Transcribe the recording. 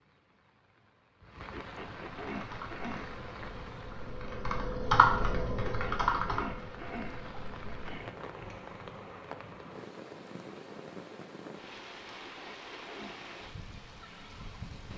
(no speech)